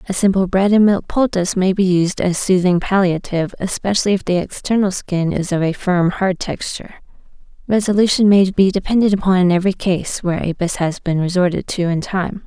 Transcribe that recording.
A simple bread and milk poultice may be used as soothing palliative, especially if the external skin is of a firm, hard texture. Resolution may be dependent upon in every case where APIS has been resorted to in time.